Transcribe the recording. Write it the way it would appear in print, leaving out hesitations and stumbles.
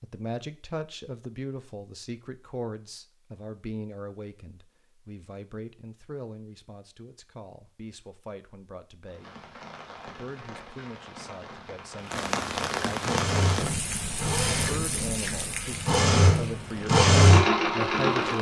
At the magic touch of the beautiful, the secret chords of our being are awakened. We vibrate and thrill in response to its call. Beasts will fight when brought to bay. The bird whose plumage is sought to bed sometimes is a bird animal whose plumage is covered for your